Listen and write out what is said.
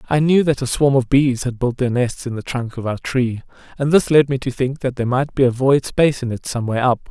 I knew that a swarm of bees had built their nests in the trunk of our tree, and this led me to think that there might be a void space in it somewhere up.